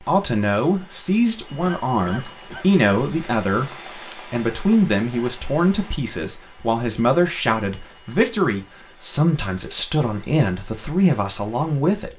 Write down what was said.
Autonoe seized one arm, Ino the other, and between them he was torn to pieces, while his mother shouted, "Victory!" Sometimes it stood on end, the three of us along with it.